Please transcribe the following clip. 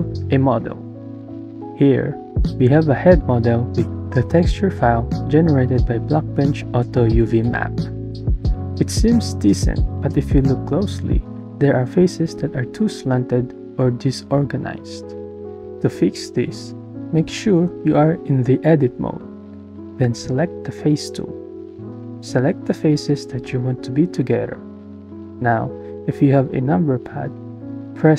a model. Here, we have a head model with the texture file generated by Blockbench Auto UV Map. It seems decent, but if you look closely, there are faces that are too slanted or disorganized. To fix this, make sure you are in the edit mode. Then select the face tool. Select the faces that you want to be together. Now, if you have a number pad, press